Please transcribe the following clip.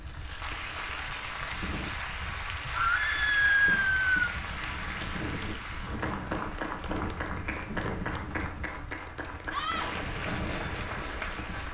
(no speech)